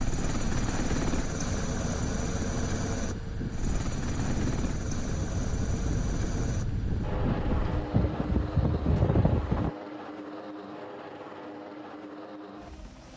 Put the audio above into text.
(no speech)